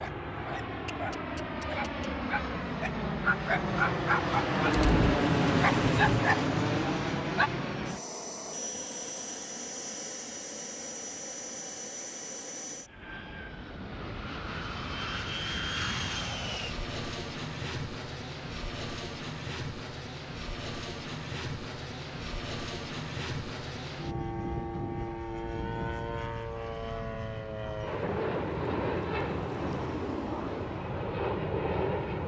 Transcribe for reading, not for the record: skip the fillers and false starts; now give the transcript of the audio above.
(no speech)